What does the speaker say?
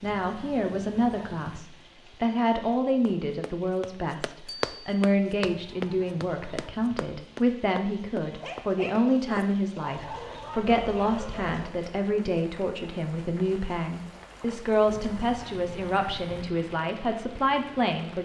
Now here was another class that had all they needed of the world's best, and were engaged in doing work that counted. With them he could, for the only time in his life, forget the lost hand that every day tortured him with a new pang. This girl's tempestuous irruption into his life had supplied flame for